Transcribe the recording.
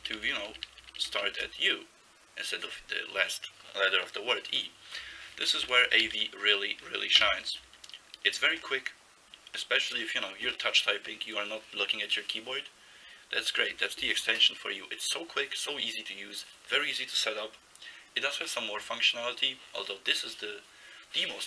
to, you know, start at U instead of the last letter of the word, E. This is where AV really shines. It's very quick, especially if, you know, you're touch typing, you are not looking at your keyboard. That's great, that's the extension for you. It's so quick, so easy to use, very easy to set up. It does have some more functionality, although this is the most